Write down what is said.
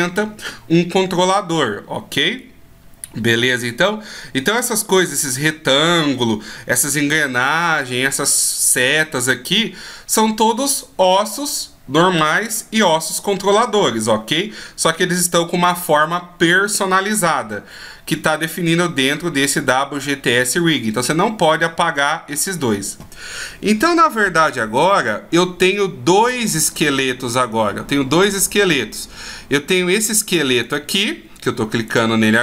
um controlador, ok? Beleza, então essas coisas, esses retângulos, essas engrenagens, essas setas aqui, são todos ossos normais e ossos controladores, ok? Só que eles estão com uma forma personalizada, que está definido dentro desse WGTS Rig. Então você não pode apagar esses dois. Então, na verdade, agora eu tenho dois esqueletos agora. Eu tenho dois esqueletos. Eu tenho esse esqueleto aqui, que eu estou clicando nele